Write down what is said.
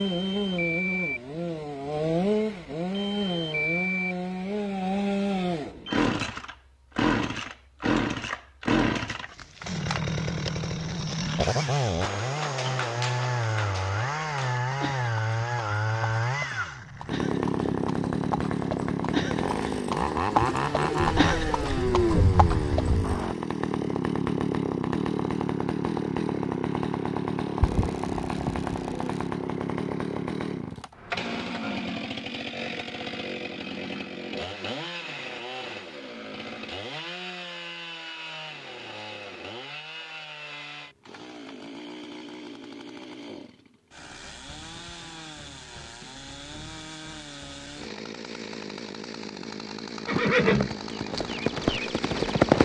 (no speech)